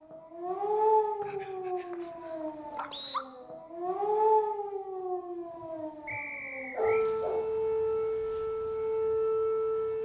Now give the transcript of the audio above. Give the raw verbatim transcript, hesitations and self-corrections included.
(no speech)